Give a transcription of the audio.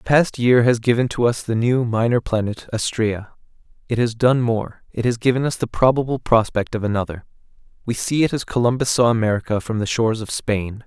Past year has given to us the new minor planet Astrea. It has done more. It has given us the probable prospect of another. We see it as Columbus saw America from the shores of Spain.